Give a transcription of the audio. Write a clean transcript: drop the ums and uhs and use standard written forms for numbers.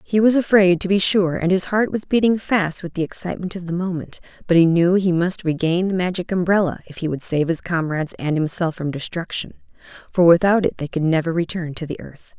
He was afraid, to be sure, and his heart was beating fast with the excitement of the moment, but he knew he must regain the magic umbrella if he would save his comrades and himself from destruction, for without it they could never return to the earth.